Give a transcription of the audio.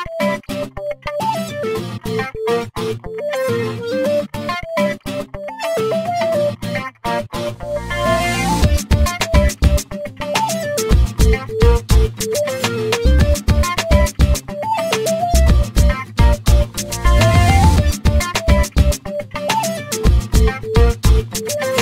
(no speech)